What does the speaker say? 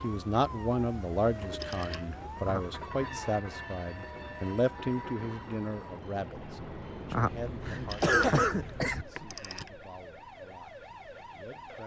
He was not one of the largest kind, but I was quite satisfied, and left him to his dinner of rabbits, which I hadn't the heart to see him devour alive.